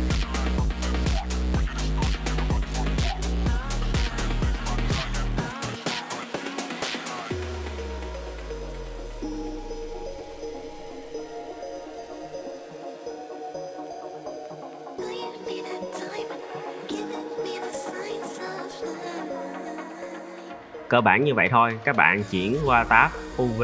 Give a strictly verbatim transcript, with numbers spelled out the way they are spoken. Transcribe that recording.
Cơ bản như vậy thôi, các bạn chuyển qua tab u vê